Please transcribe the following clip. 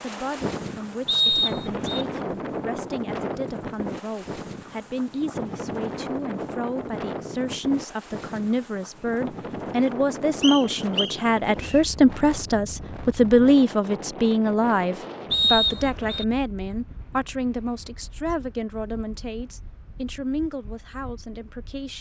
The body from which it had been taken, resting as it did upon the rope, had been easily swayed to and fro by the exertions of the carnivorous bird, and it was this motion which had at first impressed us with the belief of its being alive. About the deck like a madman, uttering the most extravagant rhodomontades, intermingled with howls and imprecations.